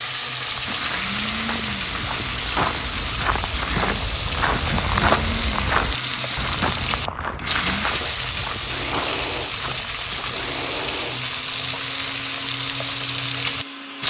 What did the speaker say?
(no speech)